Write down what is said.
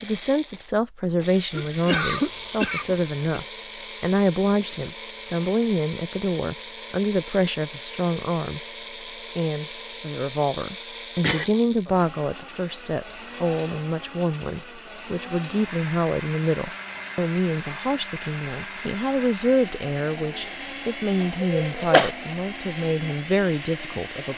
But the sense of self-preservation was on me, self-assertive enough, and I obliged him, stumbling in at the door under the pressure of a strong arm and of the revolver, and beginning to boggle at the first steps, old and much worn ones, which were deeply hollowed in the middle. Though Meehan's a harsh-looking man, he had a reserved air which, if maintained in private, must have made him very difficult of